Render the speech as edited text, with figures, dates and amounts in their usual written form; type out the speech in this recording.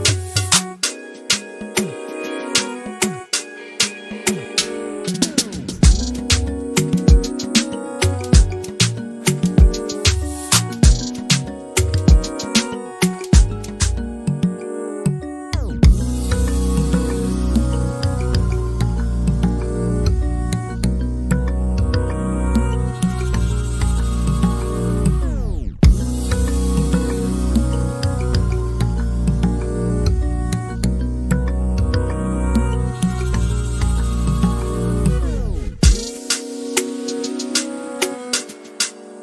(no speech)